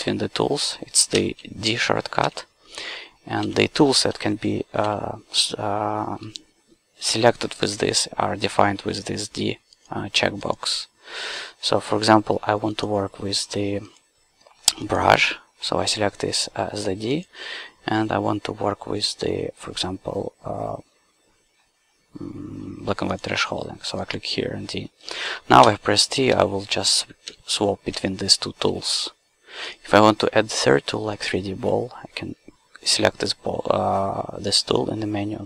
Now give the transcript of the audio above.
in the tools. It's the D shortcut, and the tools that can be selected with this are defined with this D checkbox. So for example, I want to work with the brush, so I select this as the D, and I want to work with the, for example, black and white thresholding, so I click here and D. Now if I press T, I will just swap between these two tools. If I want to add the third tool, like 3D ball, I can select this ball, this tool in the menu,